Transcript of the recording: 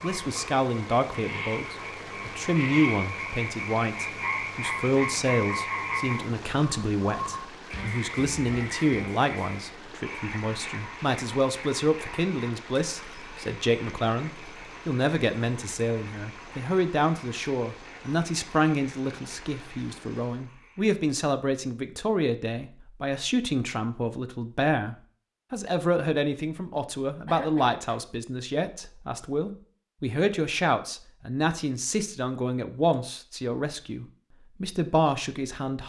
Bliss was scowling darkly at the boat, a trim new one painted white, whose furled sails seemed unaccountably wet, and whose glistening interior likewise dripped with moisture. "Might as well split her up for kindlings, Bliss," said Jake McLaren. "You'll never get men to sail in her." They hurried down to the shore, and Natty sprang into the little skiff used for rowing. "We have been celebrating Victoria Day by a shooting tramp over Little Bear." "Has Everett heard anything from Ottawa about the lighthouse business yet?" asked Will. "We heard your shouts, and Natty insisted on going at once to your rescue." Mr. Barr shook his hand